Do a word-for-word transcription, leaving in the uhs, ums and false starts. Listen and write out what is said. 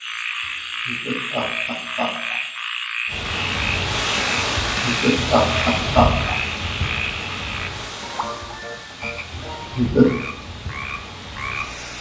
Gitu.